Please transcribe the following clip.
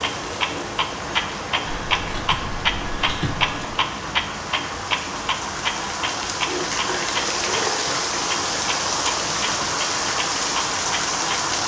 (no speech)